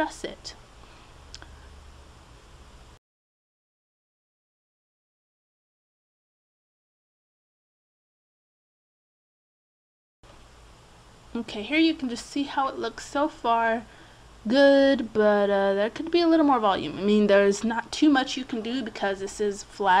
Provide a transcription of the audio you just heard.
discuss it. Okay, here you can just see how it looks so far. Good, but there could be a little more volume. I mean, there's not too much you can do because this is flat.